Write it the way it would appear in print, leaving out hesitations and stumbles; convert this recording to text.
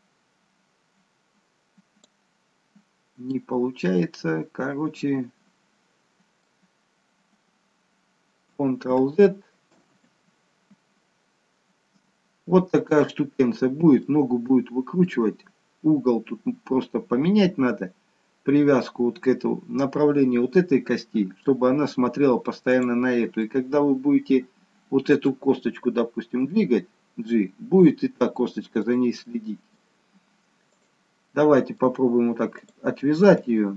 Не получается. Короче, Ctrl-Z. Вот такая штукенция будет. Ногу будет выкручивать. Угол тут просто поменять надо. Привязку вот к этому направлению вот этой кости, чтобы она смотрела постоянно на эту. И когда вы будете вот эту косточку, допустим, двигать, G, будет и та косточка за ней следить. Давайте попробуем вот так отвязать ее.